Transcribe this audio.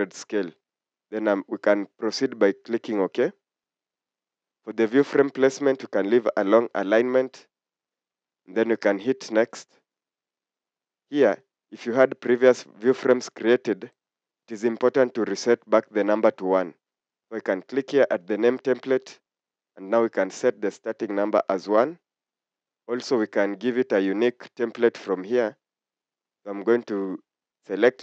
scale. Then we can proceed by clicking OK. For the view frame placement, you can leave a long alignment. Then you can hit next. Here, if you had previous view frames created, it is important to reset back the number to 1. So we can click here at the name template, and now we can set the starting number as 1. Also, we can give it a unique template from here. So I'm going to select